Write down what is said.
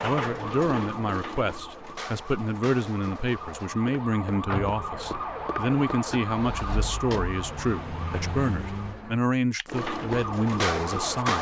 However, Durham, at my request, has put an advertisement in the papers which may bring him to the office. Then we can see how much of this story is true. Fetch Bernard and arranged the Red Window as a sign.